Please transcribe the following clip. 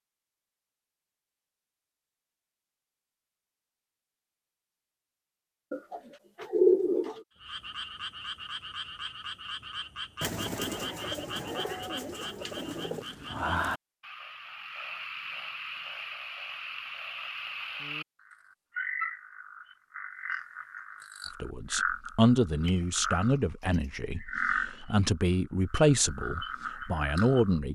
Afterwards, under the new standard of energy, and to be replaceable by an ordinary